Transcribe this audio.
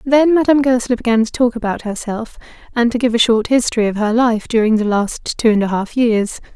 Then Madame Goesler began to talk about herself, and to give a short history of her life during the last 2.5 years.